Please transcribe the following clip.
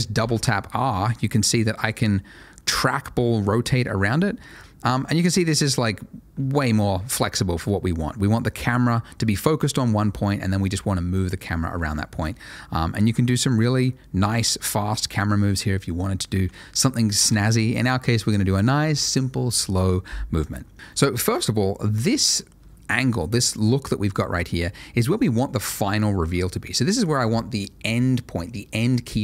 double tap R, you can see that I can trackball rotate around it. And you can see this is like way more flexible for what we want. We want the camera to be focused on one point, and then we just want to move the camera around that point. And you can do some really nice, fast camera moves here if you wanted to do something snazzy. In our case, we're going to do a nice, simple, slow movement. So first of all, this angle, this look that we've got right here is where we want the final reveal to be. So this is where I want the end point, the end key